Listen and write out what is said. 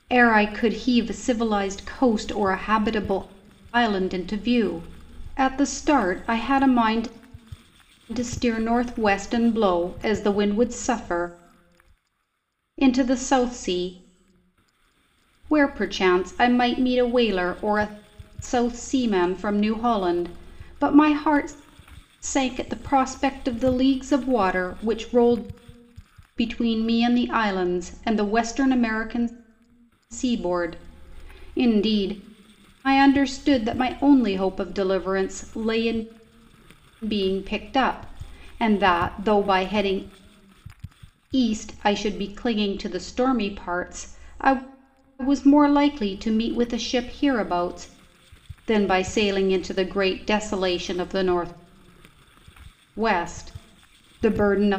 ere I could heave a civilized coast or a habitable island into view. At the start I had a mind to steer northwest and blow, as the wind would suffer, into the South Sea, where perchance I might meet a whaler or a South Seaman from New Holland, but my heart sank at the prospect of the leagues of water which rolled between me and the islands and the Western American seaboard. Indeed, I understood that my only hope of deliverance lay in being picked up, and that, though by heading east I should be clinging to the stormy parts, I was more likely to meet with a ship hereabouts than by sailing into the great desolation of the north west. The burden